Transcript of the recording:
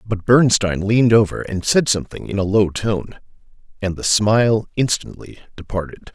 but Bernstein leaned over and said something in a low tone, and the smile instantly departed.